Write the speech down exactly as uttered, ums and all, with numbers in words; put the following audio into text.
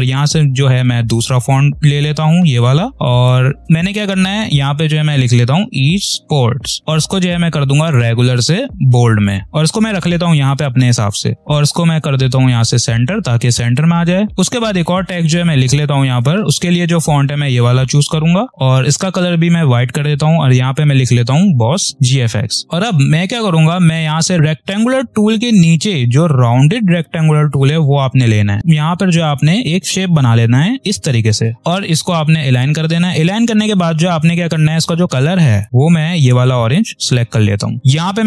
तो यहाँ से जो है मैं दूसरा फॉन्ट ले लेता हूँ, ये वाला, और मैंने क्या करना है यहाँ पे जो है मैं लिख लेता हूँ ई स्पोर्ट्स, और इसको जो है मैं कर दूंगा रेगुलर से बोल्ड में, और इसको मैं रख लेता हूँ यहाँ पे अपने हिसाब से, और इसको मैं कर देता हूँ यहाँ से सेंटर ताकि सेंटर में आ जाए। उसके बाद एक और टैग जो है मैं लिख लेता हूँ यहाँ पर, उसके लिए जो फॉन्ट है मैं ये वाला चूज करूंगा और इसका कलर भी मैं व्हाइट कर देता हूँ, और यहाँ पे मैं लिख लेता हूँ बॉस जी एफ एक्स। और अब मैं क्या करूंगा, मैं यहाँ से रेक्टेंगुलर टूल के नीचे जो राउंडेड रेक्टेंगुलर टूल है वो आपने लेना है। यहाँ पर जो आपने एक शेप बना लेना है इस तरीके से, और इसको आपने अलाइन कर देना है। अलाइन करने के बाद जो आपने क्या करना है, इसका जो कलर है वो मैं ये वाला ऑरेंज सिलेक्ट कर लेता हूँ। यहाँ पे